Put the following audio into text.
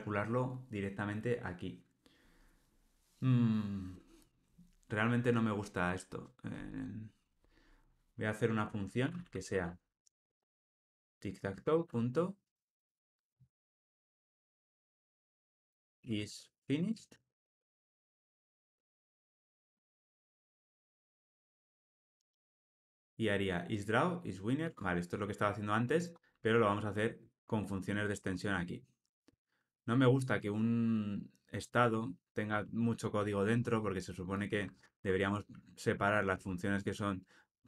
calcularlo directamente aquí. Realmente no me gusta esto. Voy a hacer una función que sea tictactoe.isFinished y haría isDraw, isWinner. Vale, esto es lo que estaba haciendo antes, pero lo vamos a hacer con funciones de extensión aquí. No me gusta que un estado tenga mucho código dentro, porque se supone que deberíamos separar las funciones que son